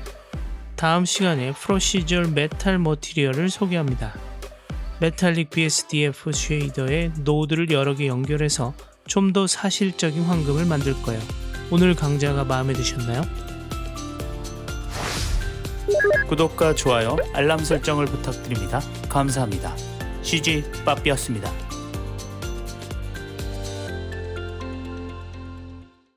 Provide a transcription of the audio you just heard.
다음 시간에 프로시저럴 메탈 머티리얼을 소개합니다. 메탈릭 BSDF 쉐이더에 노드를 여러 개 연결해서 좀 더 사실적인 황금을 만들 거예요. 오늘 강좌가 마음에 드셨나요? 구독과 좋아요, 알람 설정을 부탁드립니다. 감사합니다. CG 빠삐였습니다.